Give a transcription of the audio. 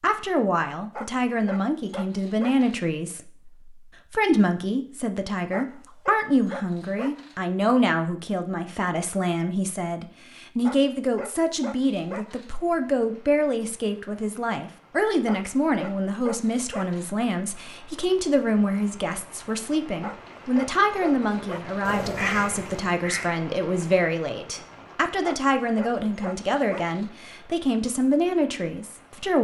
After a while, the tiger and the monkey came to the banana trees. "Friend Monkey," said the tiger, "aren't you hungry?" "I know now who killed my fattest lamb," he said, and he gave the goat such a beating that the poor goat barely escaped with his life. Early the next morning, when the host missed one of his lambs, he came to the room where his guests were sleeping. When the tiger and the monkey arrived at the house of the tiger's friend, it was very late. After the tiger and the goat had come together again, they came to some banana trees. After a